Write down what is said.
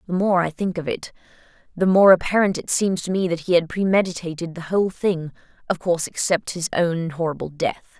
The more I think of it, the more apparent it seems to me that he had premeditated the whole thing, of course except his own horrible death.